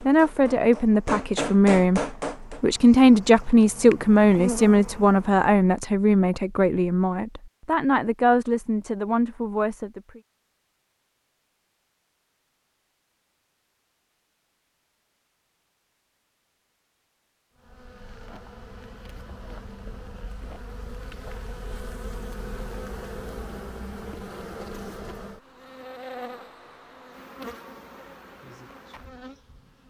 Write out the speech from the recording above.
Then Elfreda opened the package from Miriam, which contained a Japanese silk kimono similar to one of her own that her roommate had greatly admired. That night the girls listened to the wonderful voice of the priest.